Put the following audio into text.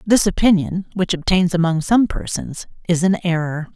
This opinion, which obtains among some persons, is an error.